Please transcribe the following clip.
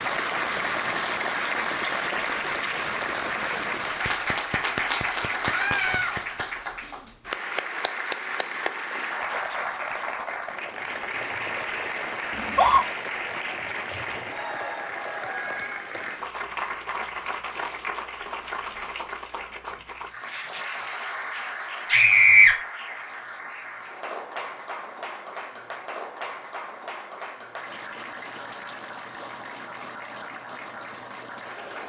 (no speech)